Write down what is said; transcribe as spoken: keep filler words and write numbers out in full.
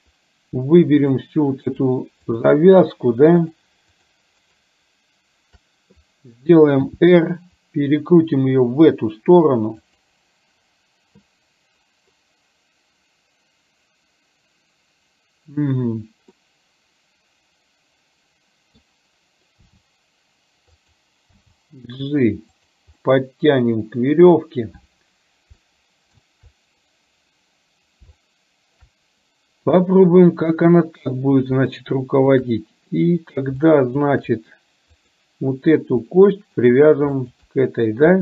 выберем всю вот эту завязку, да, сделаем R, перекрутим ее в эту сторону. Угу. G. Подтянем к веревке. Попробуем, как она так будет, значит, руководить. И тогда, значит, вот эту кость привяжем к этой, да?